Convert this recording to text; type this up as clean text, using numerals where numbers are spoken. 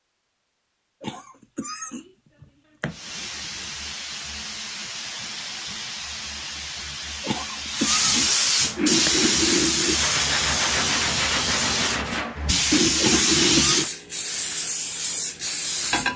(no speech)